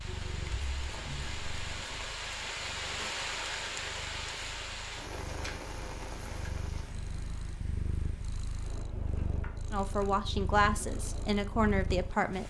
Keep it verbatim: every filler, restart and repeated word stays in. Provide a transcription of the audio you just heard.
For washing glasses in a corner of the apartment.